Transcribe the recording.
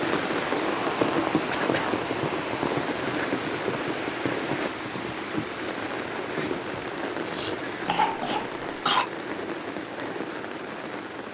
(no speech)